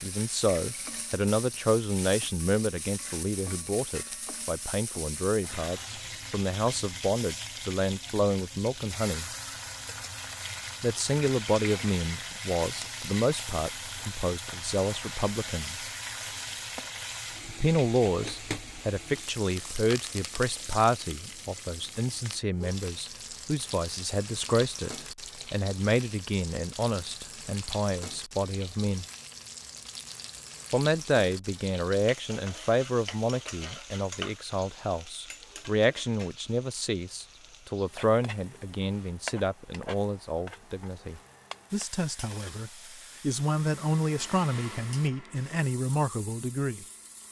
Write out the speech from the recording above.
Even so, had another chosen nation murmured against the leader who brought it, by painful and dreary paths, from the house of bondage to the land flowing with milk and honey. That singular body of men was, for the most part, composed of zealous republicans. The penal laws had effectually purged the oppressed party of those insincere members whose vices had disgraced it, and had made it again an honest and pious body of men. From that day began a reaction in favour of monarchy and of the exiled house, reaction which never ceased till the throne had again been set up in all its old dignity. This test, however, is one that only astronomy can meet in any remarkable degree.